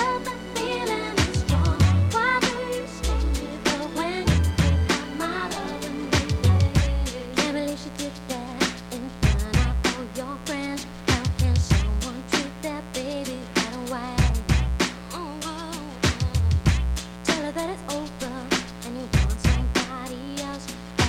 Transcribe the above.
(no speech)